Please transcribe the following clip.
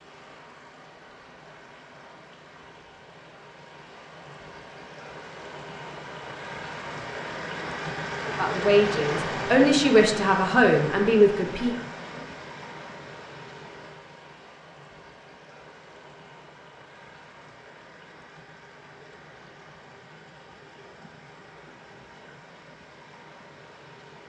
About the wages, only she wished to have a home and be with good people.